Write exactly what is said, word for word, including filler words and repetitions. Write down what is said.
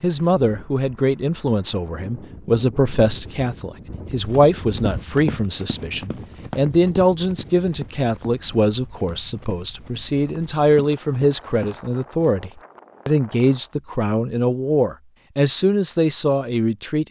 His mother, who had great influence over him, was a professed Catholic. His wife was not free from suspicion, and the indulgence given to Catholics was, of course, supposed to proceed entirely from his credit and authority. It engaged the crown in a war. As soon as they saw a retreat